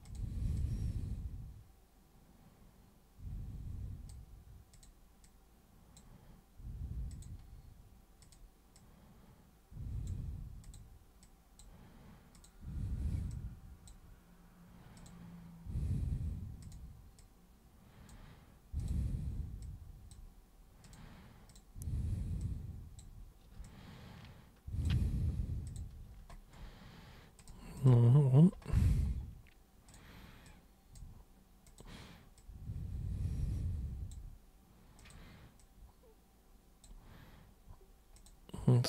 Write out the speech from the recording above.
(no speech)